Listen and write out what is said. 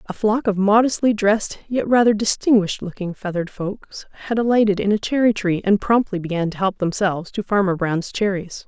A flock of modestly dressed, yet rather distinguished-looking feathered folks had alighted in a cherry tree and promptly began to help themselves to Farmer Brown's cherries.